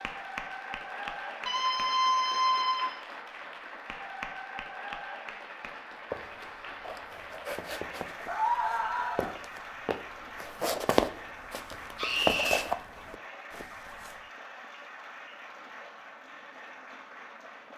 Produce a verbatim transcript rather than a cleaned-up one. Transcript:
(no speech)